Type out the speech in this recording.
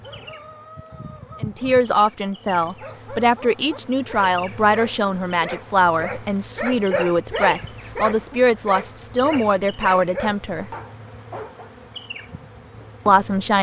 And tears often fell, but after each new trial, brighter shone her magic flower, and sweeter grew its breath, while the spirits lost still more their power to tempt her. Blossom shine.